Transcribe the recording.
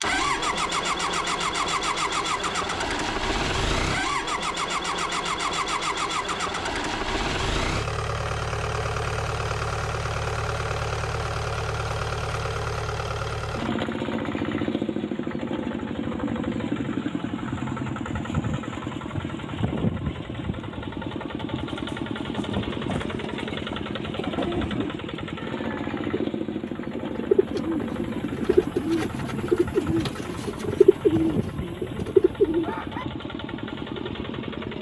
(no speech)